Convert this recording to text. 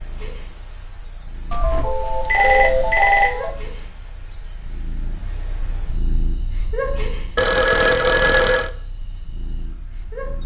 (no speech)